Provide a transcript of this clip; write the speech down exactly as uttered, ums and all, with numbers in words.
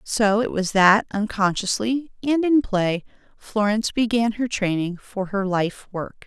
So it was that, unconsciously and in play, Florence began her training for her life work.